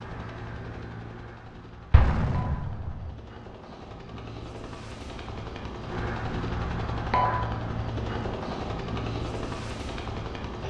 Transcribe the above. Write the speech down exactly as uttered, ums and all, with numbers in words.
(no speech)